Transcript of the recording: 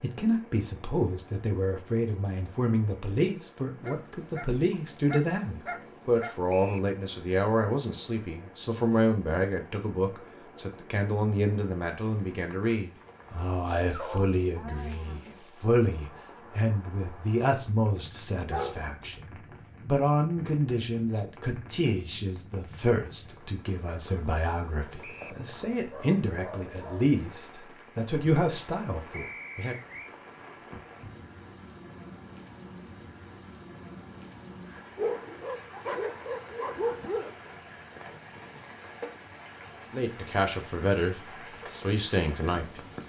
It cannot be supposed that they were afraid of my informing the police, for what could the police do to them? But for all the lateness of the hour, I wasn't sleepy, so from my own bag I took a book, set the candle on the end of the mantel, and began to read. Oh, I fully agree. Fully, and with the utmost satisfaction. But on condition that Katish is the first to give us her biography. Say it indirectly, at least. That's what you have style for. Yeah. Late to cash up for Vedder. So he's staying tonight.